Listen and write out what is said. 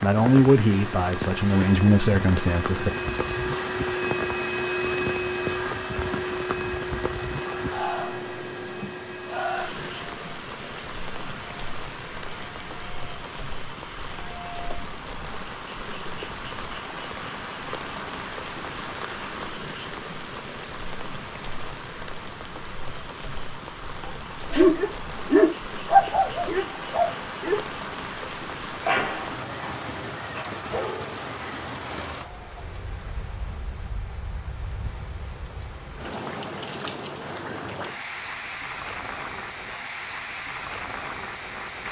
Not only would he, by such an arrangement of circumstances,